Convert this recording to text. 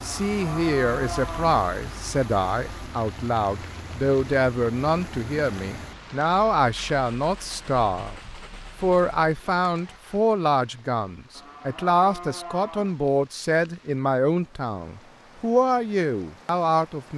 "See, here is a prize," said I, out loud, though there were none to hear me. "Now I shall not starve." For I found 4 large guns. At last a Scot on board said in my own tongue, "Who are you?" "How out of